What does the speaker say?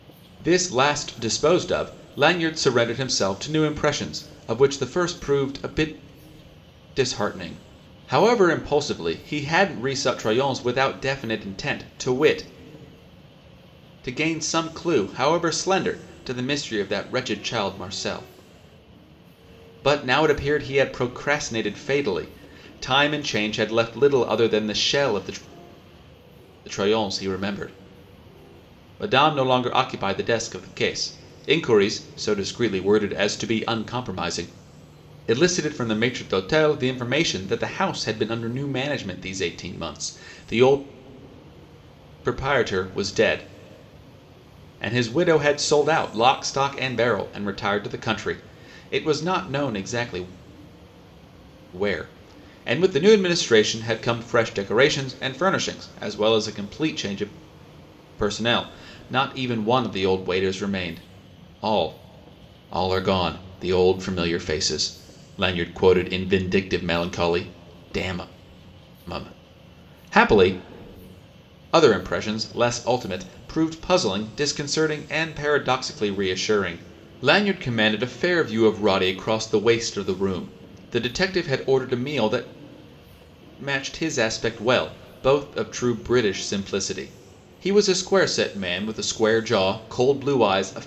This last disposed of, Lanyard surrendered himself to new impressions, of which the first proved a bit disheartening. However impulsively, he hadn't resought Troyon's without definite intent, to wit, to gain some clue, however slender, to the mystery of that wretched child Marcel. But now it appeared he had procrastinated fatally. Time and change had left little other than the shell of the Troyons he remembered. Madame no longer occupied the desk of the case. Inquiries, so discreetly worded as to be uncompromising, elicited from the maitre d'hotel the information that the house had been under new management these 18 months. The old proprietor was dead, and his widow had sold out, lock, stock, and barrel, and retired to the country. It was not known exactly where. And with the new administration had come fresh decorations and furnishings, as well as a complete change of personnel. Not even one of the old waiters remained. All are gone, the old familiar faces, Lanyard quoted in vindictive melancholy. Damn 'em. Happily, other impressions, less ultimate, proved puzzling, disconcerting, and paradoxically reassuring. Lanyard commanded a fair view of Roddy across the waist of the room. The detective had ordered a meal that matched his aspect well, both of true British simplicity. He was a square-set man with a square jaw, cold blue eyes, a